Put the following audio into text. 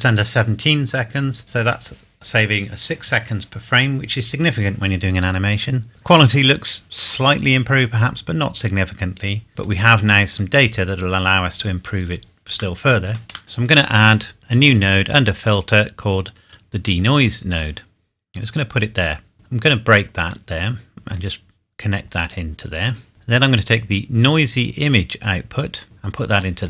It's under 17 seconds, so that's saving 6 seconds per frame, which is significant when you're doing an animation. Quality looks slightly improved perhaps, but not significantly. But we have now some data that will allow us to improve it still further. So I'm going to add a new node under filter called the denoise node. I'm just going to put it there. I'm going to break that there and just connect that into there. Then I'm going to take the noisy image output and put that into